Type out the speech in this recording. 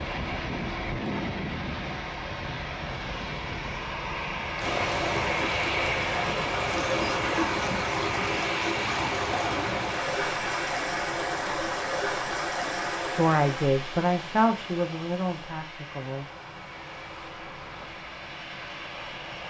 Sure I did, but I felt she was a little impracticable.